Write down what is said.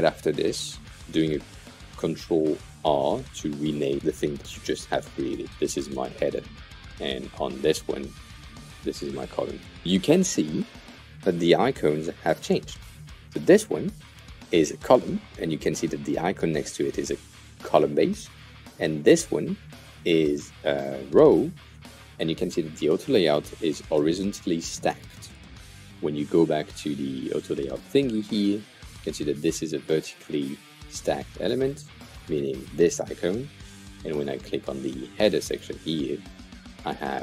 After this, doing a Control-R to rename the thing that you just have created. This is my header, and on this one, this is my column. You can see that the icons have changed. So this one is a column, and you can see that the icon next to it is a column base, and this one is a row, and you can see that the auto layout is horizontally stacked. When you go back to the auto layout thingy here, you can see that this is a vertically stacked element, meaning this icon. And when I click on the header section here, I have